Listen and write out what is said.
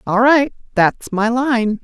All right, that's my line.